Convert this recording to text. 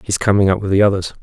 he's coming up with the others.